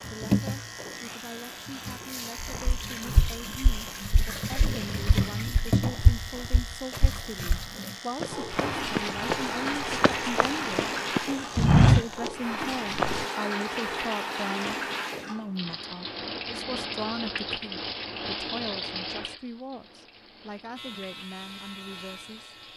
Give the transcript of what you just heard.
The letter with the direction pattern yesterday to Miss A.E. was evidently the one that she had been folding so hastily, while supposedly writing only to Captain Benwick, who was also addressing her. I little thought then. No matter. This was drawn at the peak, the toils and just rewards. Like other great men under reverses,